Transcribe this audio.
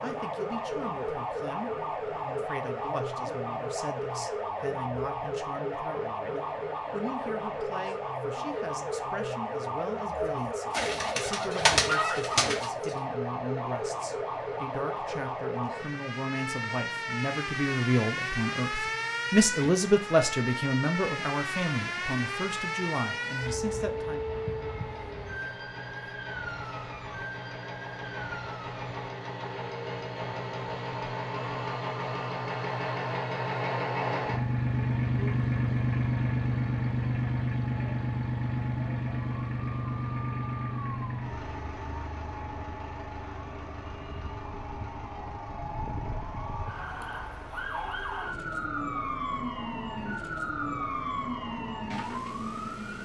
I think you'll be charmed with her, Clem. I'm afraid I blushed as my mother said this. Had I not been charmed with her already? When you hear her play, for she has expression as well as brilliancy, the secret of my wife's history is hidden in our own breasts. A dark chapter in the criminal romance of life, never to be revealed upon earth. Miss Elizabeth Lester became a member of our family upon the 1st of July, and has since that time...